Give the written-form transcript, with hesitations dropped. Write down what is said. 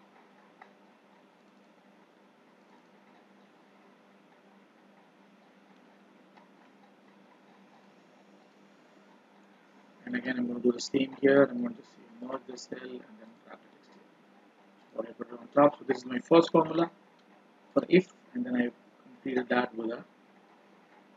And again, I'm going to do the same here. I'm going to just merge this cell and then grab the text here. What I put it on top. So this is my first formula for if, and then I completed that with a